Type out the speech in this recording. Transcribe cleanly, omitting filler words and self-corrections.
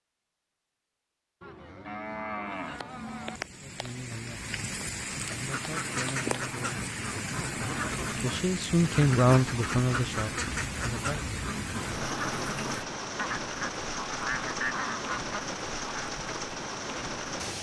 The shade soon came round to the front of the shop.